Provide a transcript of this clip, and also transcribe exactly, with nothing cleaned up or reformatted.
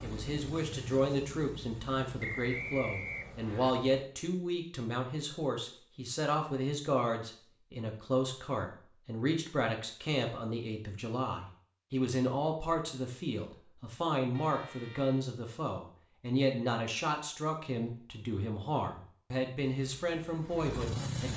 It was his wish to join the troops in time for the great blow, and while yet too weak to mount his horse, he set off with his guards in a close cart, and reached Brad dock's camp on the eighth of Ju ly. He was in all parts of the field, a fine mark for the guns of the foe, and yet not a shot struck him to do him harm. It had been his friend from boy hood that